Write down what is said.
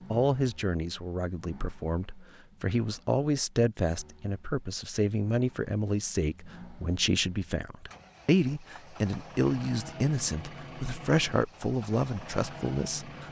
All his journeys were ruggedly performed, for he was always steadfast in a purpose of saving money for Emily's sake when she should be found. A lady and an ill-used innocent, with a fresh heart full of love and trustfulness,